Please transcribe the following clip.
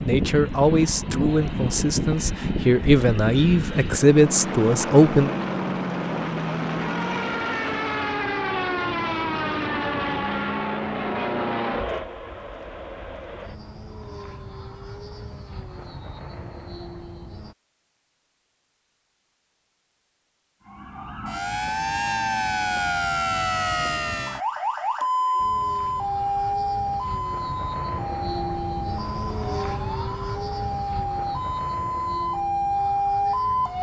Nature always true and consistent. Here even naive exhibits to us open